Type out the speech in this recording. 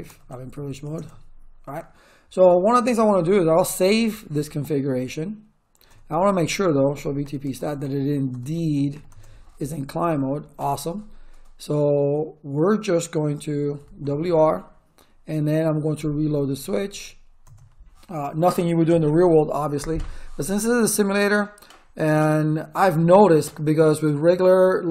of improvised mode. All right. So one of the things I want to do is I'll save this configuration. I want to make sure though, show VTP stat, that it indeed is in client mode. Awesome. So we're just going to WR, and then I'm going to reload the switch. Nothing you would do in the real world, obviously, but since this is a simulator, and I've noticed, because with regular